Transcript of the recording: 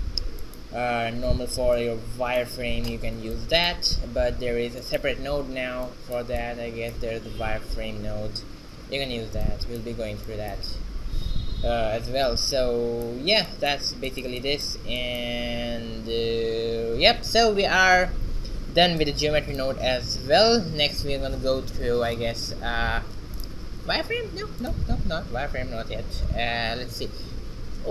Normal for your wireframe, you can use that, but there is a separate node now for that. I guess there's a wireframe node, you can use that. We'll be going through that as well. So yeah, that's basically this, and yep, so we are done with the geometry node as well. Next we're gonna go through, I guess, wireframe. No, not wireframe, not yet. Let's see.